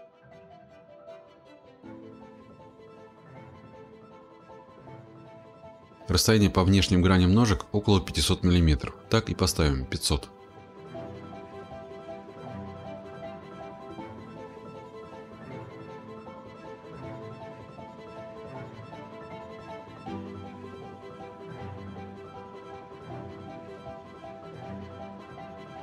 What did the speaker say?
Расстояние по внешним граням ножек около 500 мм. Так и поставим 500.